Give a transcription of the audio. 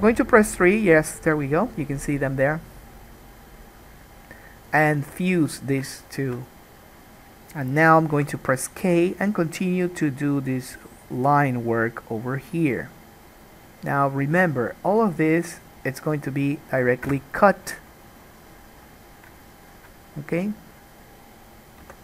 I'm going to press 3. Yes, there we go. You can see them there. And fuse these two. And now I'm going to press K and continue to do this line work over here. Now remember, all of this, it's going to be directly cut. Okay.